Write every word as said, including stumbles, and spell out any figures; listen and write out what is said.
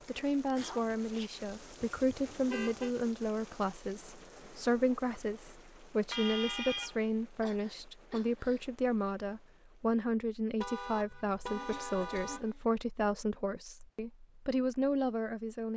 The train bands were a militia, recruited from the middle and lower classes, serving gratis, which in Elizabeth's reign furnished, on the approach of the Armada, one hundred eighty-five thousand foot soldiers and forty thousand horse. But he was no lover of his own